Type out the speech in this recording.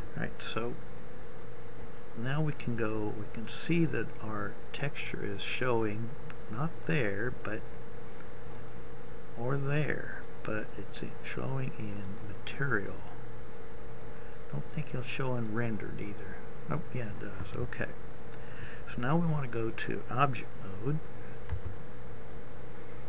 Alright, so now we can see that our texture is showing not there, or there, but it's showing in material. Don't think it'll show in rendered either. Oh, yeah, it does. Okay. So now we want to go to object mode.